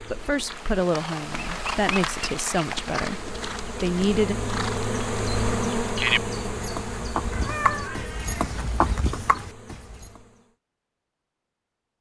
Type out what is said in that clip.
But first, put a little honey in there. That makes it taste so much better. They needed...